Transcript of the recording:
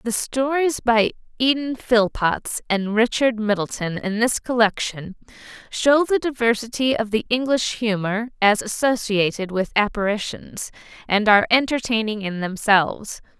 The stories by Eden Phillpotts and Richard Middleton in this collection show the diversity of the English humor as associated with apparitions, and are entertaining in themselves.